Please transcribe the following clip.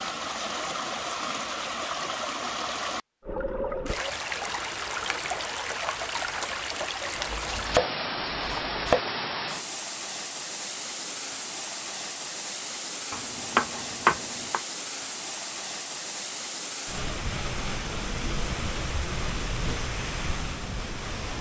(no speech)